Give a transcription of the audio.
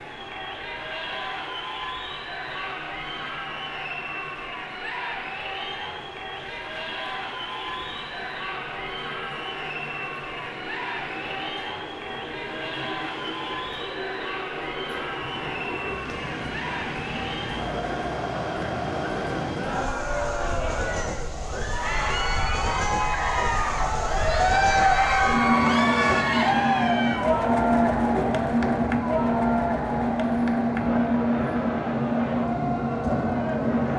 (no speech)